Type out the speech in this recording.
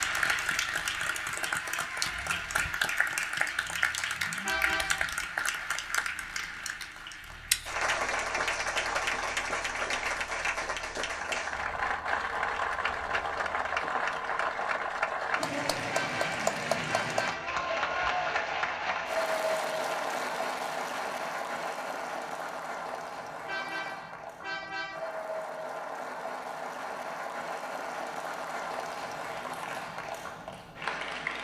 (no speech)